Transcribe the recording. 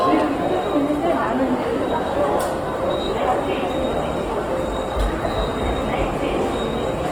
(no speech)